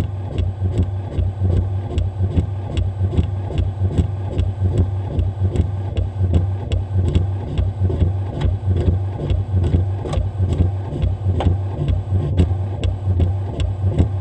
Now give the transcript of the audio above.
(no speech)